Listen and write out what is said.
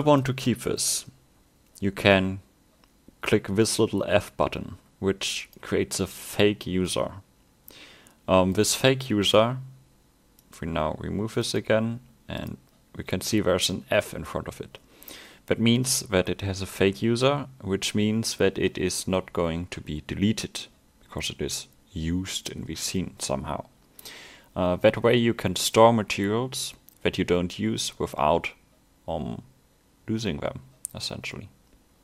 want to keep this, you can click this little F button, which creates a fake user. This fake user, if we now remove this again, and we can see there's an F in front of it. That means that it has a fake user, which means that it is not going to be deleted, because it is used in the scene somehow. That way you can store materials that you don't use without losing them, essentially.